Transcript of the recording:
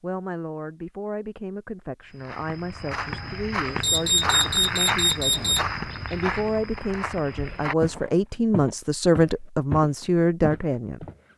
Well, my lord, before I became a confectioner, I myself was 3 years sergeant in the Piedmontese regiment, and before I became sergeant, I was for 18 months the servant of Monsieur d'Artagnan.